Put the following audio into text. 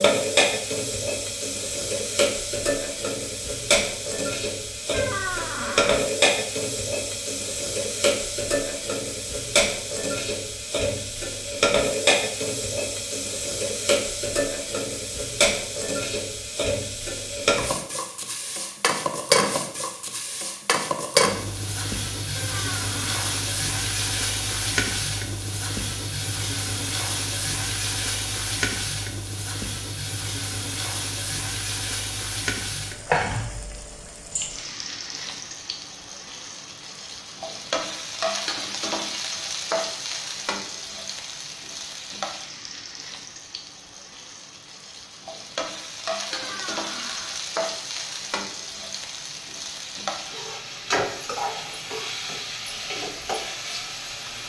(no speech)